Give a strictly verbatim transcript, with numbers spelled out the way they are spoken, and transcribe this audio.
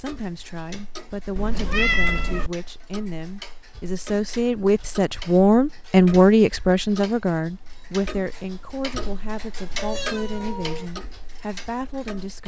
sometimes tried, but the want of real gratitude which, in them, is associated with such warm and wordy expressions of regard, with their incorrigible habits of falsehood and evasion, have baffled and discouraged